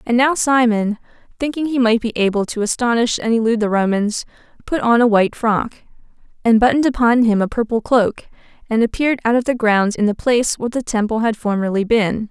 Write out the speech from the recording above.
And now Simon, thinking he might be able to astonish and elude the Romans, put on a white frock, and buttoned upon him a purple cloak, and appeared out of the grounds in the place where the temple had formerly been.